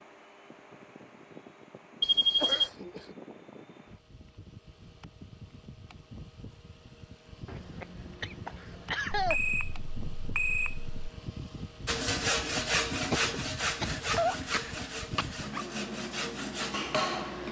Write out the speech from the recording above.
(no speech)